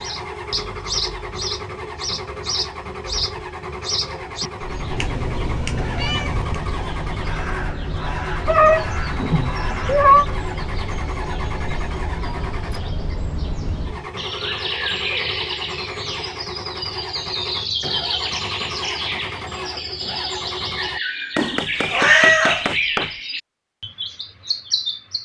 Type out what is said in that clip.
(no speech)